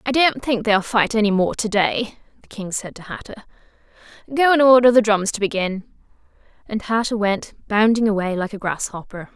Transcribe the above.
"I don't think they'll fight any more today," the king said to Hatter. "Go and order the drums to begin." And Hatter went bounding away like a grasshopper.